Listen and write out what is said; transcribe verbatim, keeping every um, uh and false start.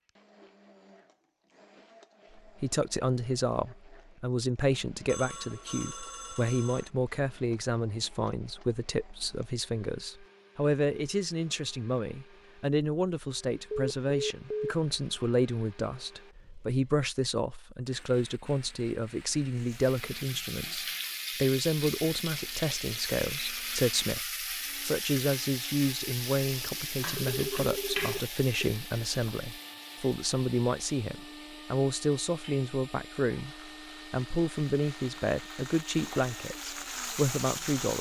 He tucked it under his arm and was impatient to get back to the cube, where he might more carefully examine his finds with the tips of his fingers. However, it is an interesting mummy, and in a wonderful state of preservation. The contents were laden with dust, but he brushed this off and disclosed a quantity of exceedingly delicate instruments. They resembled automatic testing scales, said Smith, such as is used in weighing complicated metal products after finishing and assembling. Thought that somebody might see him, and walked still softly into a back room, and pulled from beneath his bed a good cheap blanket, worth about three dollars,